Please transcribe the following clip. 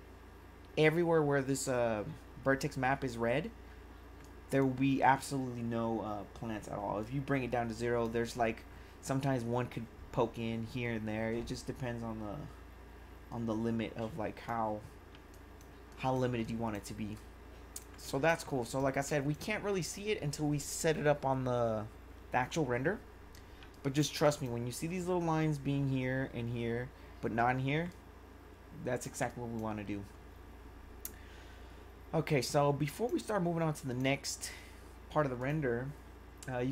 everywhere where this vertex map is red, there will be absolutely no plants at all. If you bring it down to 0, there's like sometimes one could poke in here and there. It just depends on the limit of like how limited you want it to be. So that's cool. So like I said, we can't really see it until we set it up on the actual render. But just trust me, when you see these little lines being here and here, but not in here, that's exactly what we want to do. Okay, so before we start moving on to the next part of the render, you